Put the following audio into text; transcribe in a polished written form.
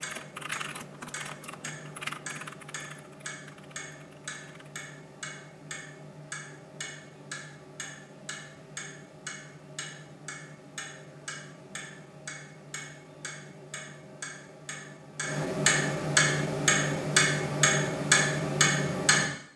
(no speech)